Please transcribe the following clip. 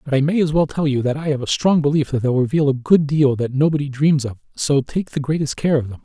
But I may as well tell you that I have a strong belief that they'll reveal a good deal that nobody dreams of, so take the greatest care of them.